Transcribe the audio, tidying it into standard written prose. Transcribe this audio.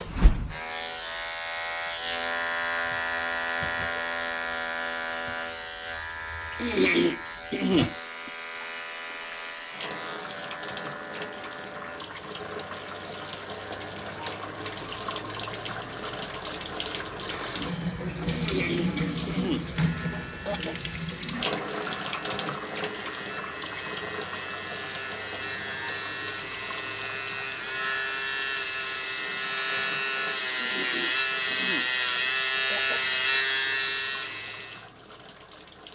(no speech)